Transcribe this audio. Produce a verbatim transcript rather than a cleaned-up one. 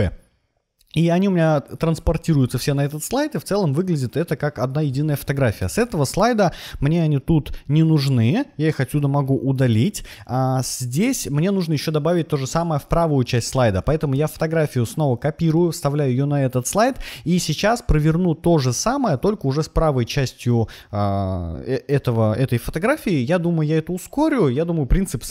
И они у меня транспортируются все на этот слайд, и в целом выглядит это как одна единая фотография. С этого слайда мне они тут не нужны, я их отсюда могу удалить. А здесь мне нужно еще добавить то же самое в правую часть слайда, поэтому я фотографию снова копирую, вставляю ее на этот слайд, и сейчас проверну то же самое, только уже с правой частью а, этого, этой фотографии. Я думаю, я это ускорю, я думаю, принцип